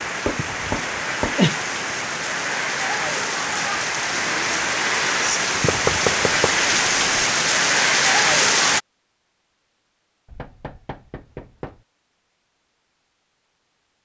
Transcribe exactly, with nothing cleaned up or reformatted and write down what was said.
(no speech)